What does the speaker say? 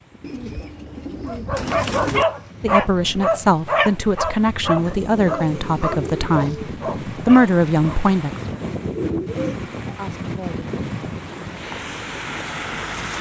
The apparition itself, than to its connection with the other grand topic of the time, the murder of young Poindexter.